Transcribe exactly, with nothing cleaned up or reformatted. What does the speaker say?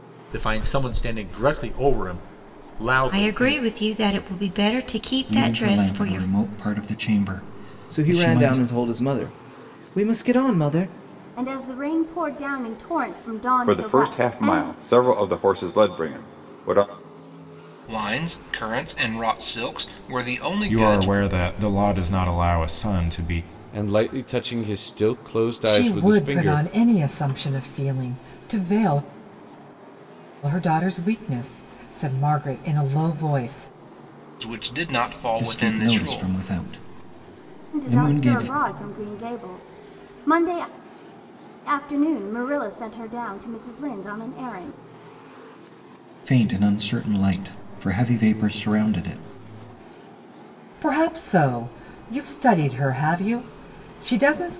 to find someone standing directly over him, loudly. I agree with you that it will be better to keep that dress for your remote part of the chamber. So he ran down and told his mother, "We must get on, Mother." And as the rain poured down in torrents from dawn for the first half mile, several of the horses led Brigham. What up? Lines, currants, and wrought silks were the only goods. You are aware that the law does not allow a son to be. And lightly touching his still closed eyes with his finger. She would put on any assumption of feeling to veil her daughter's weakness, said Margaret in a low voice, which did not fall within this rule. From without. The moon gave abroad from Green Gables. Monday afternoon, Marilla sent her down to Missus Lynde's on an errand. Faint and uncertain light, for heavy vapors surrounded it. Perhaps so. You've studied her, have you? She doesn't